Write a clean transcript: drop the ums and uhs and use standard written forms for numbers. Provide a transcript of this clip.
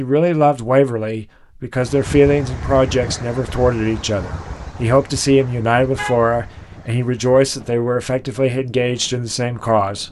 He really loved Waverley because their feelings and projects never thwarted each other. He hoped to see him united with Flora, and he rejoiced that they were effectively engaged in the same cause.